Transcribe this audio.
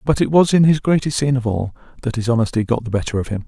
But it was in his greatest sin of all that his honesty got the better of him.